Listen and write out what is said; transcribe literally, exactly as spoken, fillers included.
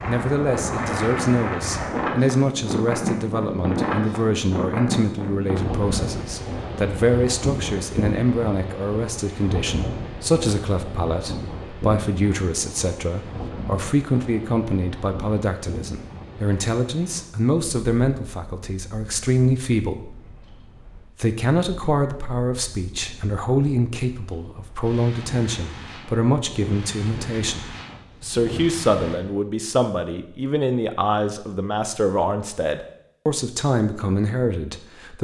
Nevertheless, it deserves notice, inasmuch as arrested development and reversion are intimately related processes that various structures in an embryonic or arrested condition, such as a cleft palate, bifid uterus, et cetera, are frequently accompanied by polydactylism. Their intelligence and most of their mental faculties are extremely feeble. They cannot acquire the power of speech and are wholly incapable of prolonged attention, but are much given to imitation. Sir Hugh Sutherland would be somebody, even in the eyes of the Master of Arnstead. In the course of time become inherited.